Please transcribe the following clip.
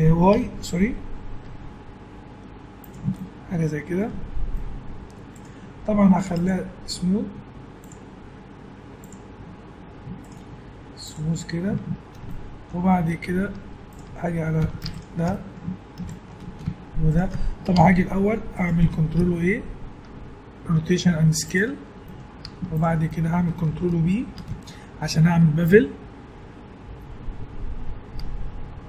واي سوري حاجه زي كده. طبعا هخليها سموث كده، وبعد كده هاجي على ده وده. طبعا هاجي الاول اعمل كنترول وايه روتيشن اند سكيل، وبعد كده هعمل كنترول وبي عشان اعمل بافل،